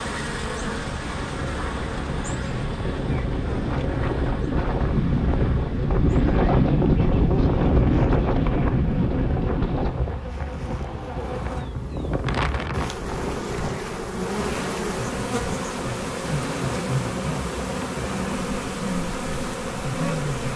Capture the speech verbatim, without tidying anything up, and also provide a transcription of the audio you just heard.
(no speech)